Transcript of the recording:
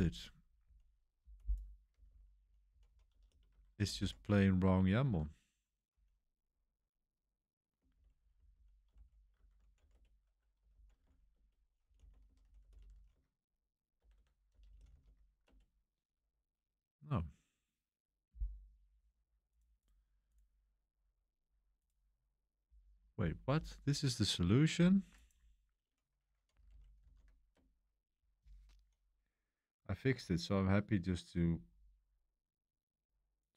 It's just plain wrong YAML. No. Wait, what? This is the solution? I fixed it, so I'm happy just to